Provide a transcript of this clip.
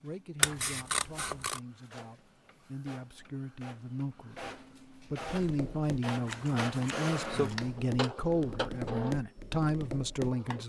Ray could hear Jock talking things about in the obscurity of the milk room, but plainly finding no guns and instantly getting colder every minute. Time of Mr. Lincoln's